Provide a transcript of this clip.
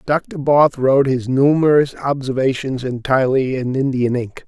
Dr. Barth wrote his numerous observations entirely in Indian ink.